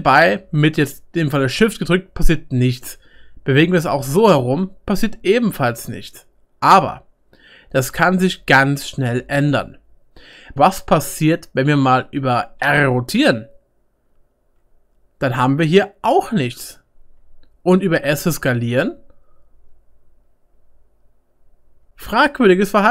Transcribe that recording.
Bei mit jetzt in dem Fall Shift gedrückt passiert nichts. Bewegen wir es auch so herum, passiert ebenfalls nichts. Aber das kann sich ganz schnell ändern. Was passiert, wenn wir mal über R rotieren? Dann haben wir hier auch nichts. Und über S skalieren? Fragwürdiges Verhalten.